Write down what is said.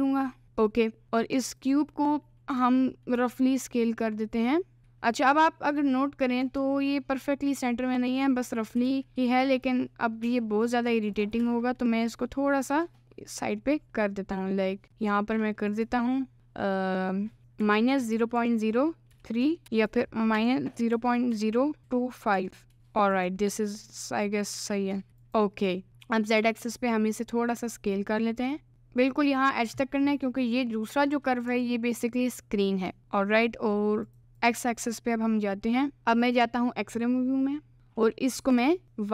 दूंगा। ओके, और इस क्यूब को हम रफली स्केल कर देते हैं। अच्छा, अब आप अगर नोट करें तो ये परफेक्टली सेंटर में नहीं है, बस रफली ही है, लेकिन अब ये बहुत ज़्यादा इरिटेटिंग होगा, तो मैं इसको थोड़ा सा साइड पे कर देता हूँ। लाइक यहाँ पर मैं कर देता हूँ -0.03 या फिर -0.025। Alright, this is I guess सही है। ओके, अब जेड एक्सिस पे हम इसे थोड़ा सा स्केल कर लेते हैं। बिल्कुल यहाँ एज तक करना है, क्योंकि ये दूसरा जो कर्व है ये बेसिकली स्क्रीन है। ऑलराइट, और एक्स एक्सिस पे अब हम जाते हैं। अब मैं जाता हूँ एक्सरे व्यू में और इसको मैं